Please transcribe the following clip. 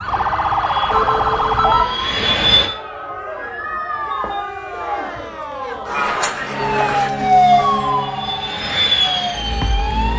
(no speech)